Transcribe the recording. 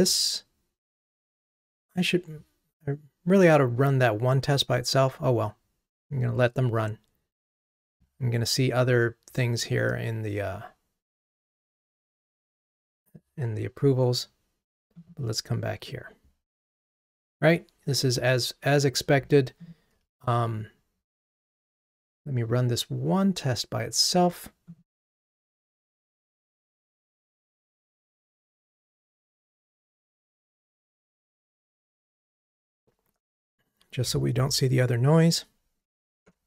this. I really ought to run that one test by itself. Oh well, I'm going to let them run. I'm going to see other things here in the approvals. But let's come back here. Right, this is as expected. Let me run this one test by itself. Just so we don't see the other noise.